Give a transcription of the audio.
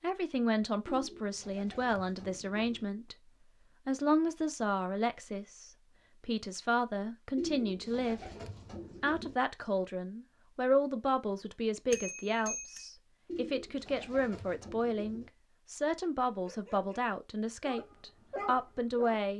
Everything went on prosperously and well under this arrangement, as long as the Tsar Alexis, Peter's father, continued to live. Out of that cauldron, where all the bubbles would be as big as the Alps, if it could get room for its boiling, certain bubbles have bubbled out and escaped, up and away